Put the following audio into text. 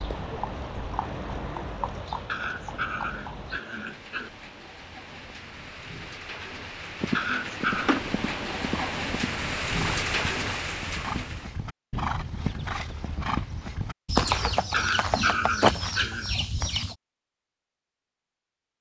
(no speech)